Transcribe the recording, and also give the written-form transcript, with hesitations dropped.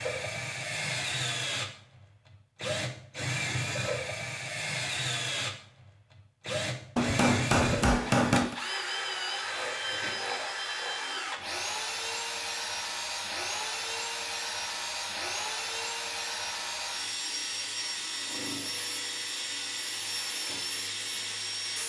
(no speech)